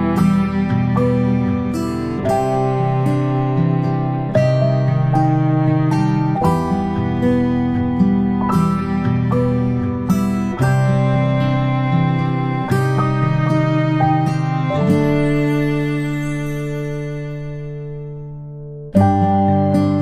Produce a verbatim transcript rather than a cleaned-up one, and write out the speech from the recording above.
(no speech)